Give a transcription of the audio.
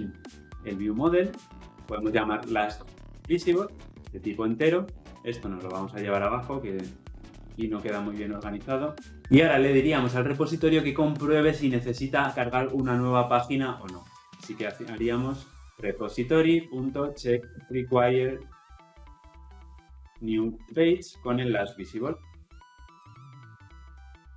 el viewModel, podemos llamar lastVisible de tipo entero. Esto nos lo vamos a llevar abajo, que aquí no queda muy bien organizado. Y ahora le diríamos al repositorio que compruebe si necesita cargar una nueva página o no. Así que haríamos repository.checkRequireNewPage con el lastVisible.